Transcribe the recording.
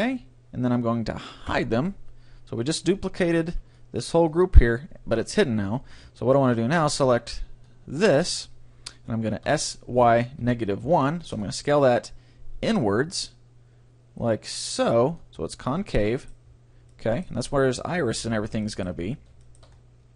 Okay, and then I'm going to hide them. So we just duplicated this whole group here, but it's hidden now. So what I want to do now, select this, and I'm going to SY -1. So I'm going to scale that inwards, like so. So it's concave. Okay, and that's where his iris and everything's going to be.